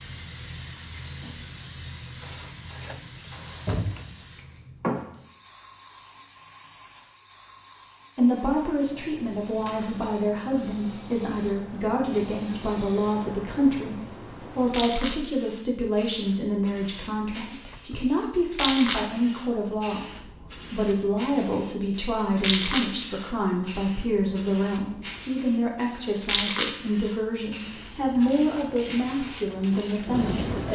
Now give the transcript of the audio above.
And the barbarous treatment of wives by their husbands is either guarded against by the laws of the country or by particular stipulations in the marriage contract. She cannot be fined by any court of law, but is liable to be tried and punished for crimes by peers of the realm. Even their exercises and diversions have more of the masculine than the feminine.